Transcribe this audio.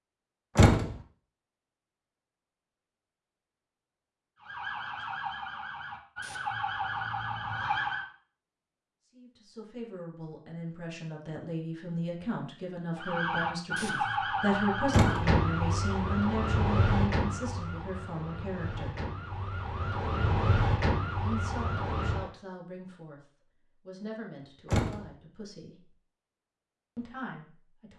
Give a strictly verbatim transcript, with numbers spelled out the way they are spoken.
So favorable an impression of that lady from the account given of her by Mister Booth, that her present behavior may seem unnatural and inconsistent with her former character. Insult shalt thou bring forth was never meant to apply to pussy. In time,